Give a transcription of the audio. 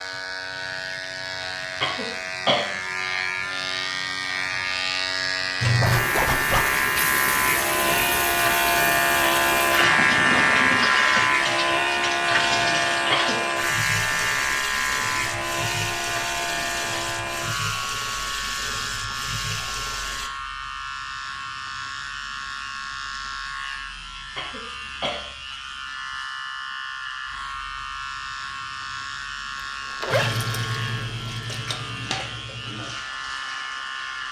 (no speech)